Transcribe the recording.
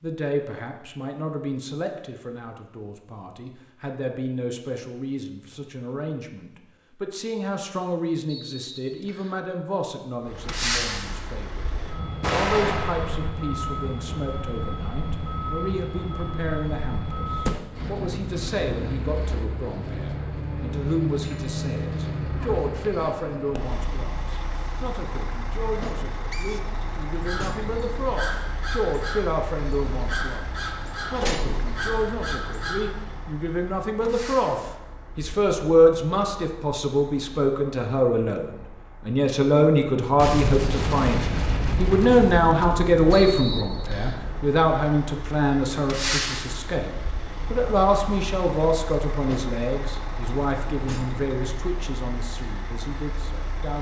The day, perhaps, might not have been selected for an out-of-doors party had there been no special reason for such an arrangement, but seeing how strong a reason existed, even Madame Voss acknowledged that the morning was favourable. While those pipes of peace were being smoked overnight, Marie had been preparing the hampers. What was he to say when he got to the Brombeer? And to whom was he to say it? "George, fill our friend Beaumont's glass." "Not a quickie, George, not a quickie. You give him nothing but the froth." "George, fill our friend Beaumont's glass." "Not a quickie, George, not a quickie. You give him nothing but the froth." His first words must, if possible, be spoken to her alone, and yet alone he could hardly hope to find her. He would know now how to get away from Granpere without having to plan a surreptitious escape. But at last Michel Voss got upon his legs, his wife giving him various twitches on the sleeve as he did so.